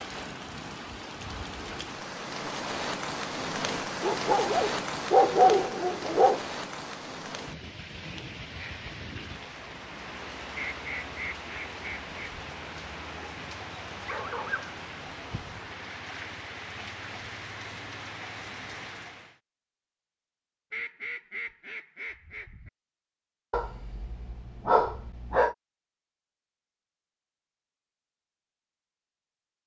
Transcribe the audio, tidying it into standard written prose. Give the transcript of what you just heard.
(no speech)